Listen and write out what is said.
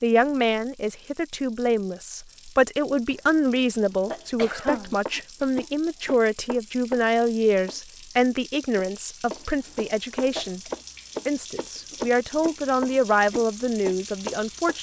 The young man is hitherto blameless, but it would be unreasonable to expect much from the immaturity of juvenile years, and the ignorance of princely education. For instance, we are told that on the arrival of the news of the unfortunate